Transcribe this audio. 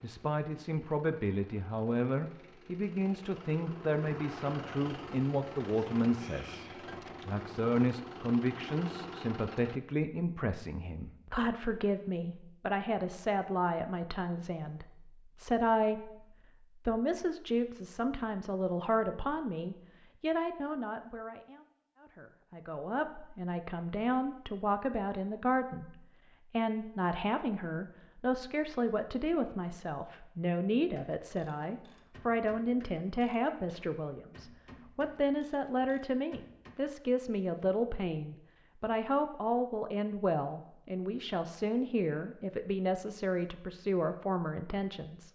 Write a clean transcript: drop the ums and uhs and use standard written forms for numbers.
Despite its improbability, however, he begins to think there may be some truth in what the waterman says, Jack's earnest convictions sympathetically impressing him. "God forgive me, but I had a sad lie at my tongue's end. Said I, 'Though Mrs. Jewkes is sometimes a little hard upon me, yet I know not where I am without her. I go up, and I come down, to walk about in the garden, and, not having her, know scarcely what to do with myself.' 'No need of it,' said I, 'for I don't intend to have Mr. Williams. What then is that letter to me? This gives me a little pain, but I hope all will end well, and we shall soon hear, if it be necessary to pursue our former intentions.'